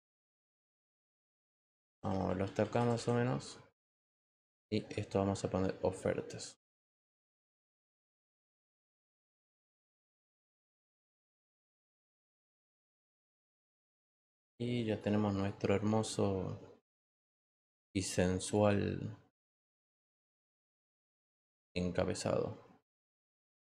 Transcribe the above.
Vamos a verlo hasta acá más o menos. Y esto vamos a poner ofertas. Y ya tenemos nuestro hermoso y sensual encabezado.